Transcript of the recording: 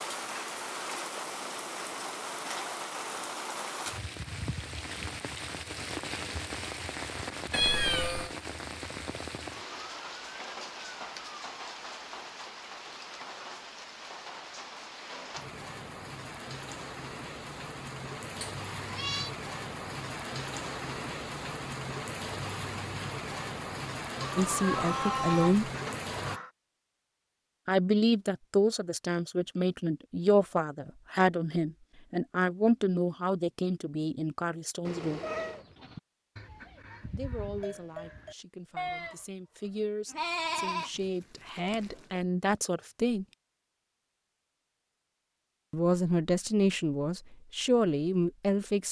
Is he epic alone? I believe that those are the stamps which Maitland, your father, had on him, and I want to know how they came to be in Carly Stone's room. They were always alike, she confided. The same figures, same shaped head, and that sort of thing. Was and her destination was surely Elphick's